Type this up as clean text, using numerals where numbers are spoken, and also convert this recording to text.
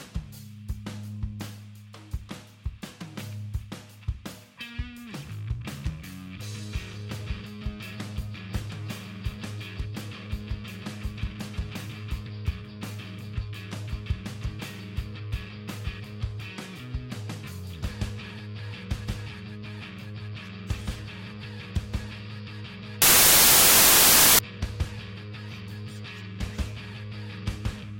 (no speech)